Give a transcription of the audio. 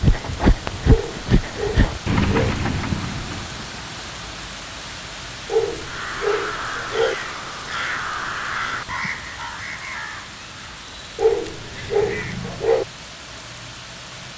(no speech)